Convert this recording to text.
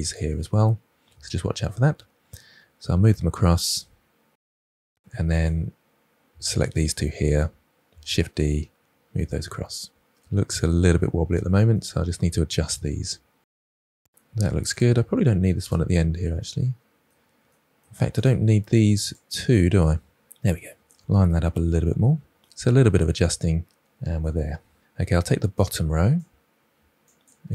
here as well, so just watch out for that. So I'll move them across and then select these two here, Shift D, move those across. Looks a little bit wobbly at the moment, so I just need to adjust these. That looks good. I probably don't need this one at the end here actually. In fact, I don't need these two, do I? There we go. Line that up a little bit more. So a little bit of adjusting and we're there. Okay, I'll take the bottom row.